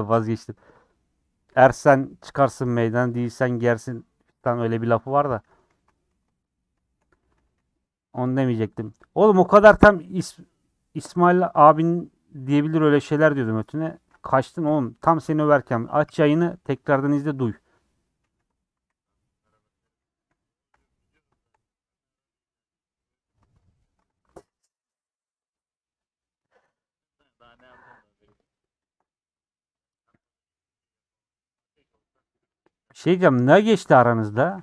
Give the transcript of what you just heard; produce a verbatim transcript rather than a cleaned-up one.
Vazgeçtim. Ersen çıkarsın meydan, değilsen gersin. Tam öyle bir lafı var da. Onu demeyecektim. Oğlum o kadar tam is İsmail abin diyebilir öyle şeyler diyordum ötüne. Kaçtın oğlum. Tam seni överken. Aç yayını, tekrardan izle, duy. Şey diyeceğim, ne geçti aranızda?